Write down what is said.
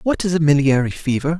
What is a miliary fever?